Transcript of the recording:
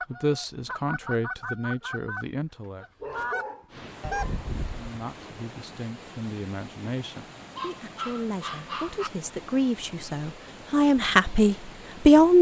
But this is contrary to the nature of the intellect, not to be distinct from the imagination. Be at your leisure. What is this that grieves you so? I am happy. Beyond